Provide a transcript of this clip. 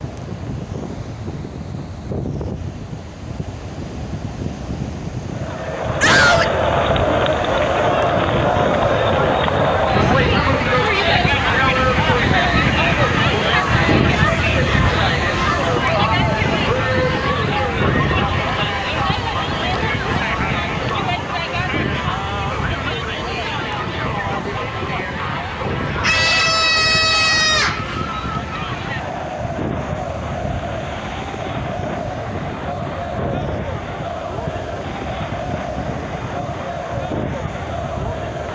(no speech)